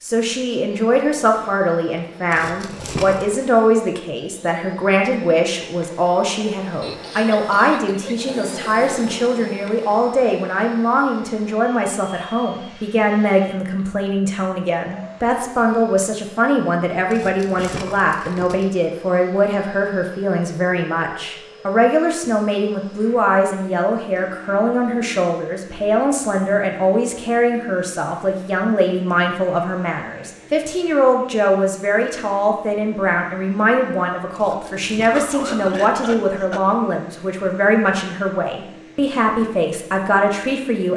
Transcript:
So she enjoyed herself heartily and found, what isn't always the case, that her granted wish was all she had hoped. I know I do, teaching those tiresome children nearly all day when I'm longing to enjoy myself at home, began Meg in the complaining tone again. Beth's bundle was such a funny one that everybody wanted to laugh, but nobody did, for it would have hurt her feelings very much. A regular snow maiden with blue eyes and yellow hair curling on her shoulders, pale and slender, and always carrying herself like a young lady mindful of her manners. 15-year-old Jo was very tall, thin, and brown, and reminded one of a colt, for she never seemed to know what to do with her long limbs, which were very much in her way. Be happy, face. I've got a treat for you,